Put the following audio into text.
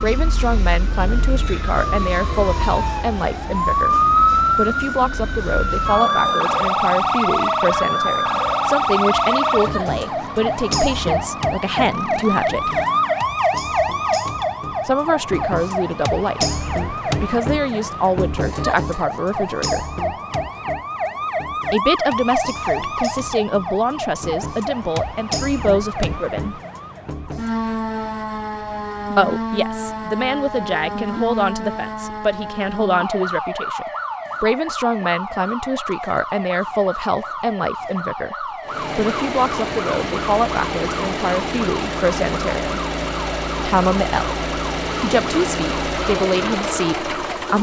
Raven's strong men climb into a streetcar and they are full of health and life and vigor. But a few blocks up the road, they fall out backwards and inquire feebly for a sanitarium. Something which any fool can lay, but it takes patience, like a hen, to hatch it. Some of our streetcars lead a double life, because they are used all winter to act the part of a refrigerator. A bit of domestic fruit consisting of blonde tresses, a dimple, and 3 bows of pink ribbon. Oh, yes, the man with a jag can hold on to the fence, but he can't hold on to his reputation. Brave and strong men climb into a streetcar and they are full of health and life and vigor. But a few blocks up the road, they fall out backwards and inquire feebly for a sanitarium. Pound on the L. He jumped to his feet, gave a lady his seat,